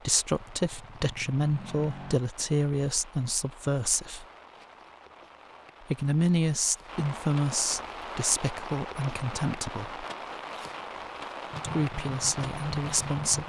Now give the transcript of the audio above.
destructive, detrimental, deleterious and subversive. Ignominious, infamous, despicable and contemptible. Scrupulously and irresponsible.